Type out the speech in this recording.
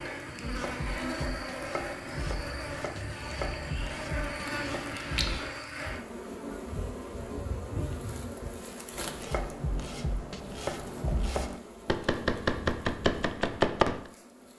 (no speech)